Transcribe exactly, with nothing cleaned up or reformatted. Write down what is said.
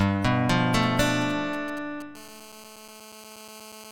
(no speech)